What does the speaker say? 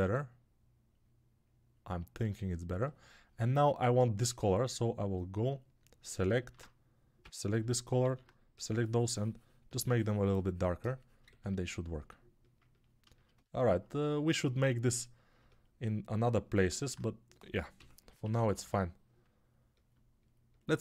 better. I'm thinking it's better. And now I want this color, so I will go select this color, select those, and just make them a little bit darker, and they should work. All right, we should make this in another places, but yeah, for now it's fine.